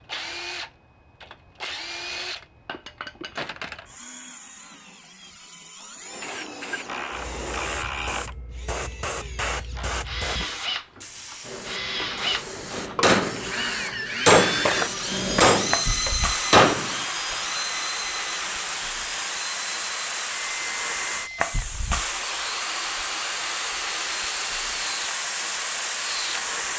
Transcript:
(no speech)